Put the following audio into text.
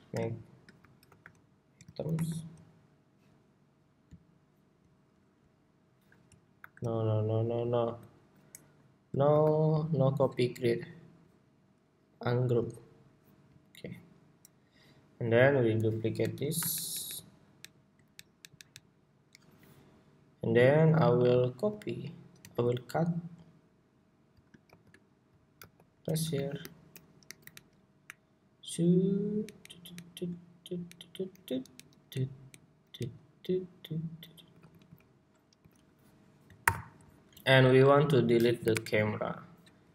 make items. No copy create ungroup. Okay, and then we duplicate this, and then I will cut, press here, and we want to delete the camera.